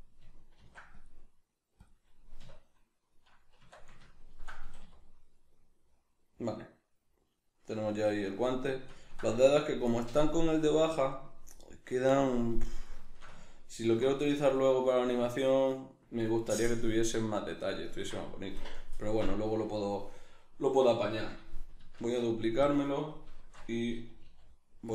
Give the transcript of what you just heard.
Vale. Tenemos ya ahí el guante. Los dedos que como están con el de baja, quedan... Si lo quiero utilizar luego para la animación, me gustaría que tuviesen más detalle, estuviese más bonito. Pero bueno, luego lo puedo apañar. Voy a duplicármelo y